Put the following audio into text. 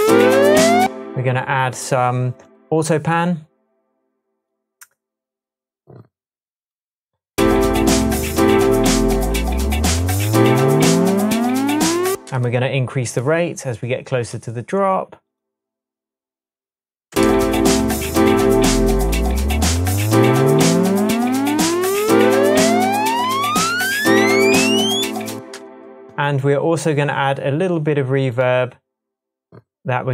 We're going to add some AutoPan. And we're going to increase the rate as we get closer to the drop. And we're also going to add a little bit of reverb that we're